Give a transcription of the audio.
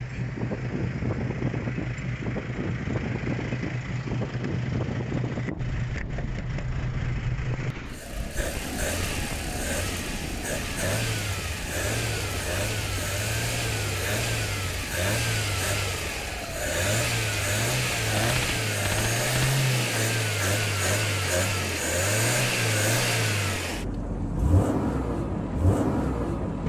(no speech)